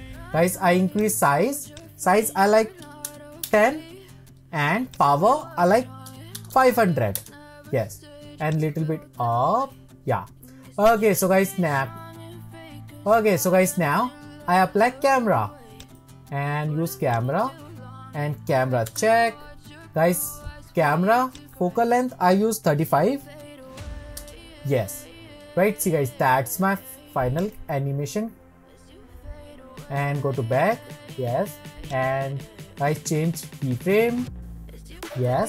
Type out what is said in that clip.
Guys, I increase size. Size I like 10 and power I like 500. Yes, and little bit up. Yeah. Okay, so guys now I apply camera and use camera and camera check. Guys, camera focal length I use 35. Yes, right. See guys, that's my final animation. And go to back. Yes, and I change keyframe. Yes,